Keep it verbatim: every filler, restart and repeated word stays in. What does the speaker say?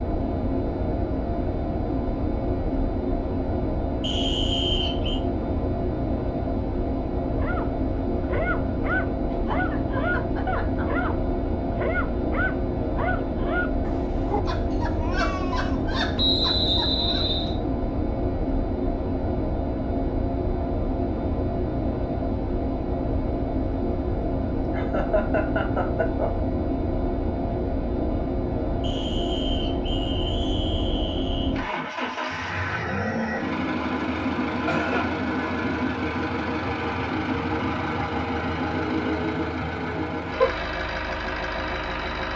(no speech)